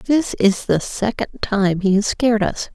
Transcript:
This is the second time he has scared us.